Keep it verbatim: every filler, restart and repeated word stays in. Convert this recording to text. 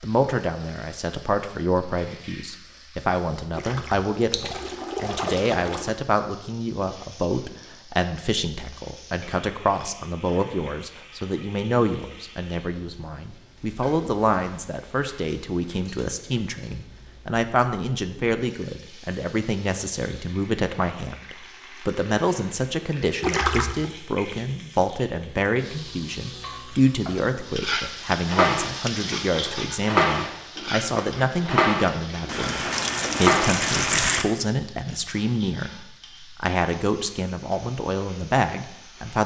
The motor down there I set apart for your private use. If I want another, I will get one. And today I will set about looking you up a boat and fishing tackle, and cut a cross on the bow of yours, so that you may know yours, and never use mine." We followed the lines that first day till we came to a steam train, and I found the engine fairly good, and everything necessary to move it at my hand. But the metal's in such a condition of twisted, broken, vaulted, and buried confusion, due to the earthquake, that having run some hundreds of yards to examine them, I saw that nothing could be done in that way. Mid-country, with pools in it and a stream near. I had a goat skin of almond oil in the bag, and found